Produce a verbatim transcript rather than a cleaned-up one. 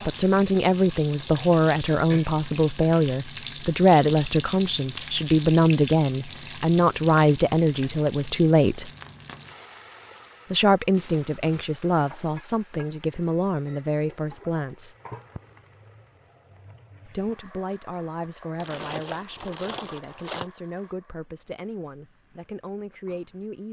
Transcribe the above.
But surmounting everything was the horror at her own possible failure, the dread lest her conscience should be benumbed again, and not rise to energy till it was too late. The sharp instinct of anxious love saw something to give him alarm in the very first glance. Don't blight our lives forever by a rash perversity that can answer no good purpose to anyone, that can only create new evil.